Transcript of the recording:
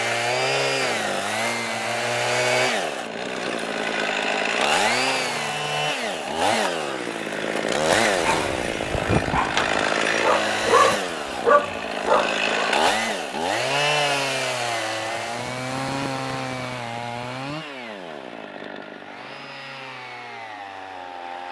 (no speech)